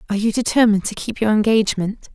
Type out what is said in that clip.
Are you determined to keep your engagement?